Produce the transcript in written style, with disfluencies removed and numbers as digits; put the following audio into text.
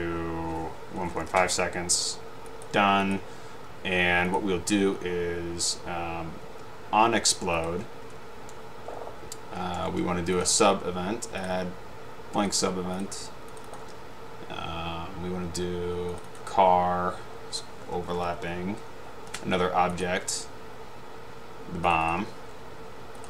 1.5 seconds. Done. And what we'll do is on explode, we want to do a sub event, add blank sub event. We want to do car overlapping another object, the bomb.